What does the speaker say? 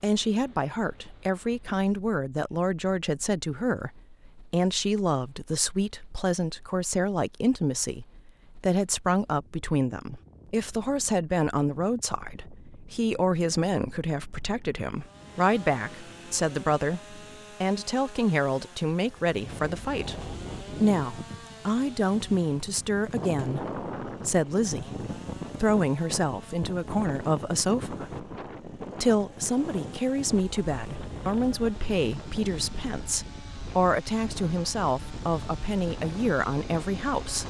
and she had by heart every kind word that Lord George had said to her, and she loved the sweet, pleasant, Corsair-like intimacy that had sprung up between them. If the horse had been on the roadside, he or his men could have protected him. "Ride back," said the brother, "and tell King Harold to make ready for the fight." "Now, I don't mean to stir again," said Lizzie, throwing herself into a corner of a sofa, "till somebody carries me to bed." Normans would pay Peter's pence, or a tax to himself of a penny a year on every house.